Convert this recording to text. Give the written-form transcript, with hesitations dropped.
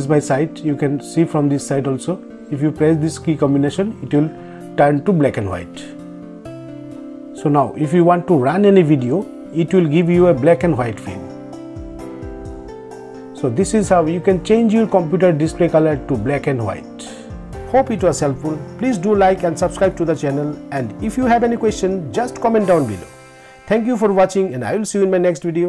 by side. You can see from this side also. If you press this key combination, it will turn to black and white. So now if you want to run any video, it will give you a black and white film. So this is how you can change your computer display color to black and white. Hope it was helpful. Please do like and subscribe to the channel, and if you have any question, just comment down below. Thank you for watching, and I will see you in my next video.